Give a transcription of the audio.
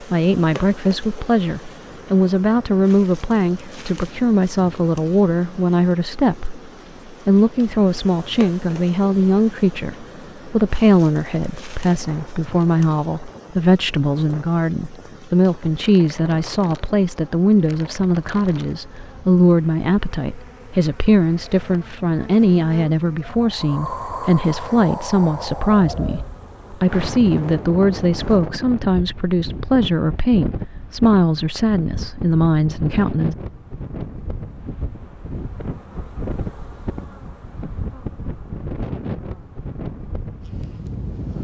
I ate my breakfast with pleasure, and was about to remove a plank to procure myself a little water when I heard a step, and looking through a small chink I beheld a young creature, with a pail on her head, passing before my hovel. The vegetables in the garden, the milk and cheese that I saw placed at the windows of some of the cottages, allured my appetite. His appearance differed from any I had ever before seen, and his flight somewhat surprised me. I perceived that the words they spoke sometimes produced pleasure or pain, smiles or sadness, in the minds and countenance.